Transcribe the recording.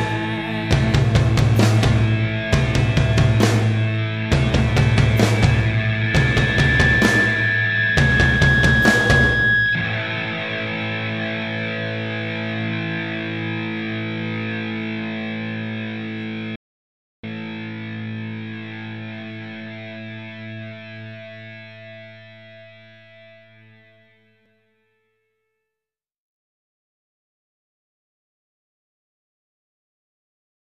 (no speech)